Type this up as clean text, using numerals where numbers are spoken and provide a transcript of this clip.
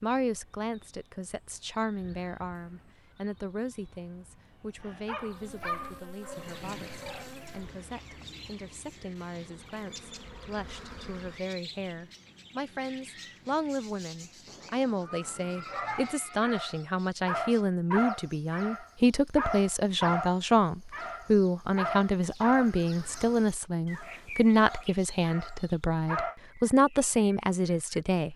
Marius glanced at Cosette's charming bare arm, and at the rosy things which were vaguely visible through the lace of her bodice, and Cosette, intercepting Marius's glance, blushed to her very hair. My friends, long live women. I am old, they say. It's astonishing how much I feel in the mood to be young. He took the place of Jean Valjean, who, on account of his arm being still in a sling, could not give his hand to the bride. Was not the same as it is today.